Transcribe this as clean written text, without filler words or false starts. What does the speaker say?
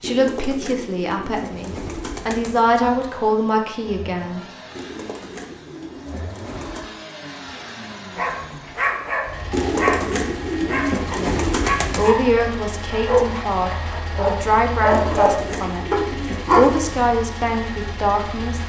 She looked piteously up at me, and desired I would call the Marquis again. Yes, all the earth was caked and hard, with a dry brown crust upon it. All the sky was banked with dark mist,